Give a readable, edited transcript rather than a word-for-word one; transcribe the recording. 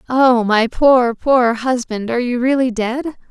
"Oh, my poor, poor husband, are you really dead?"